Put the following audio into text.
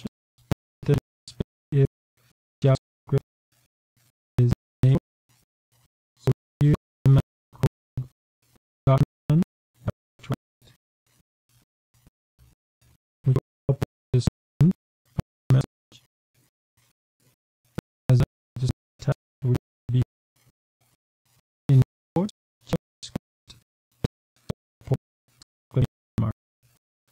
if JavaScript is name, so use the method called document abstract, which will open this message as this tab will be in JavaScript support.